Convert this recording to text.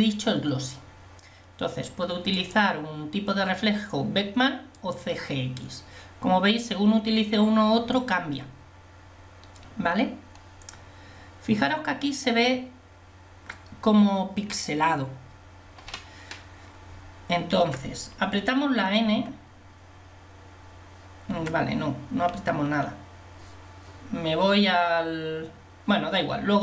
dicho el glossy. Entonces puedo utilizar un tipo de reflejo Beckman o CGX. Como veis, según utilice uno u otro cambia, ¿vale? Fijaros que aquí se ve como pixelado. Entonces apretamos la N. Vale, no apretamos nada. Me voy al... Bueno, da igual, luego